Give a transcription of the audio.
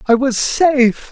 I was safe!